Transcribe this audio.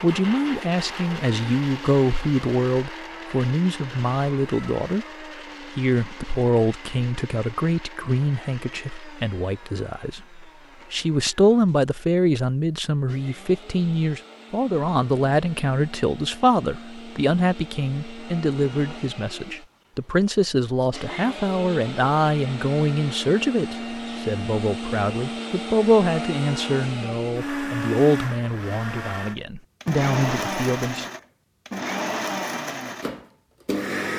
Would you mind asking as you go through the world for news of my little daughter?" Here the poor old king took out a great green handkerchief and wiped his eyes. "She was stolen by the fairies on Midsummer Eve 15 years. Farther on, the lad encountered Tilda's father, the unhappy king, and delivered his message. The princess has lost a half hour, and I am going in search of it," said Bobo proudly. But Bobo had to answer no, and the old man wandered on again, down into the field and